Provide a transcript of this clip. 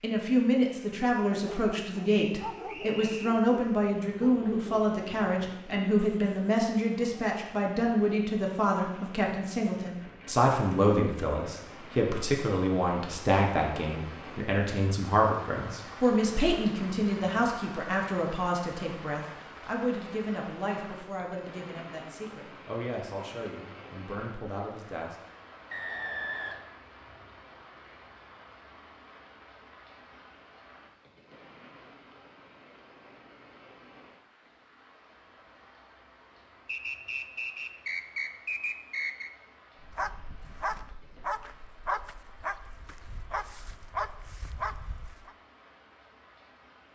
In a few minutes the travellers approached the gate. It was thrown open by a dragoon who followed the carriage, and who had been the messenger dispatched by Dunwoodie to the father of Captain Singleton. Aside from loathing Phyllis, he had particularly wanted to stag that game and entertain some harbour friends. "Poor Miss Peyton," continued the housekeeper after a pause to take breath. "I would have given up life before I would have given up that secret." "Oh yes, I'll show you." And Byrne pulled out of his desk